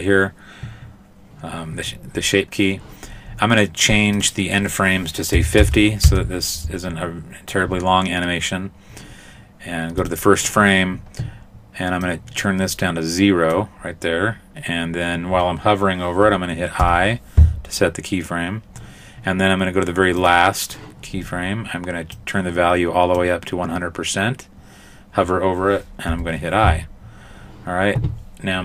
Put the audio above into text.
here, the shape key. I'm going to change the end frames to say 50 so that this isn't a terribly long animation. And go to the first frame, and I'm going to turn this down to 0 right there. And then while I'm hovering over it, I'm going to hit I to set the keyframe. And then I'm going to go to the very last keyframe. I'm going to turn the value all the way up to 100%, hover over it, and I'm going to hit I. Alright, now